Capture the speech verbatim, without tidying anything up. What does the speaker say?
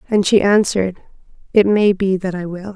And she answered, "It may be that I will."